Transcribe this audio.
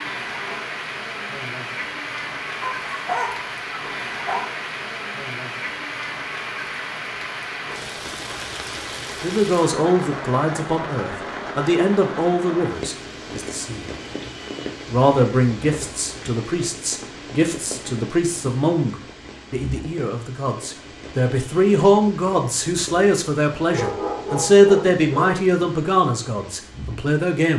River goes all that glides upon earth, at the end of all the rivers is the sea. Rather bring gifts to the priests of Mung, in the ear of the gods. There be 3 home gods who slay us for their pleasure, and say that they be mightier than Pegana's gods, and play their game